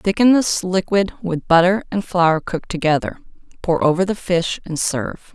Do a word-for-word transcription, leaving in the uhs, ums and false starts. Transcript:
Thicken this liquid with butter and flour cooked together. Pour over the fish and serve.